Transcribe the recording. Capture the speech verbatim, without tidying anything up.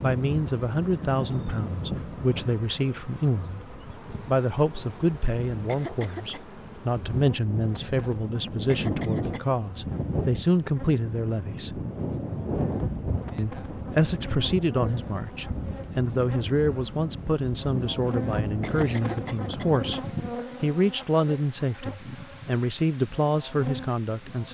by means of a hundred thousand pounds which they received from England, by the hopes of good pay and warm quarters, not to mention men's favorable disposition towards the cause, they soon completed their levies. Essex proceeded on his march, and though his rear was once put in some disorder by an incursion of the king's horse, he reached London in safety, and received applause for his conduct and